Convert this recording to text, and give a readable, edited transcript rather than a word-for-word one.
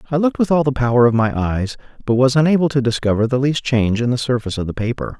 I looked with all the power of my eyes, but was unable to discover the least change in the surface of the paper.